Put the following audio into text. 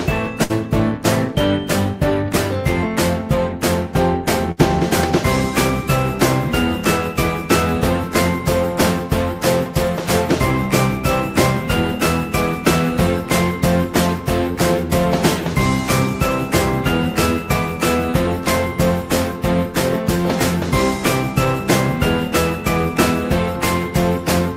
(no speech)